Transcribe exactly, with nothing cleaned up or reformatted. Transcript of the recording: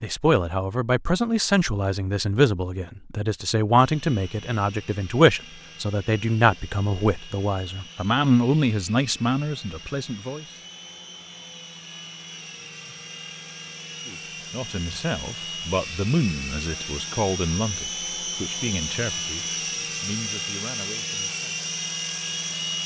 They spoil it, however, by presently sensualizing this invisible again, that is to say, wanting to make it an object of intuition, so that they do not become a whit the wiser. A man only has nice manners and a pleasant voice? Not himself, but the moon, as it was called in London, which being interpreted means that he ran away from his